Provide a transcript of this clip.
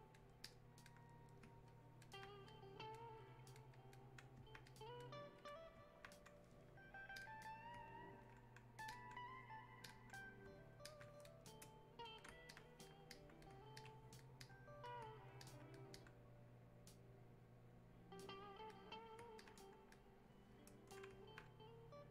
(no speech)